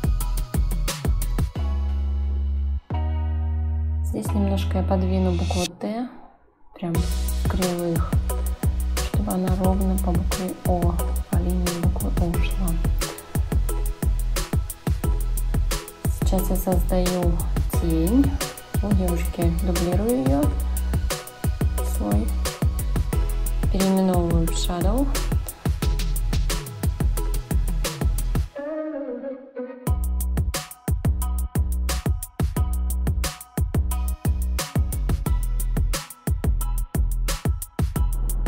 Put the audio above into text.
Здесь немножко я подвину букву Т, прям в кривых, чтобы она ровно по букве О, по линии буквы О шла. Сейчас я создаю тень. У девушки дублирую ее, слой, переименовываю в shadow.